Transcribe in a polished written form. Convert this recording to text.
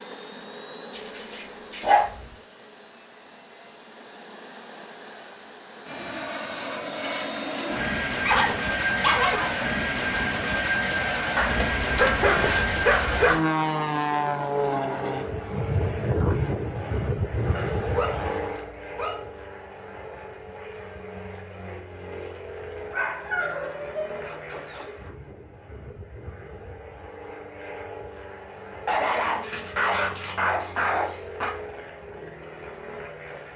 (no speech)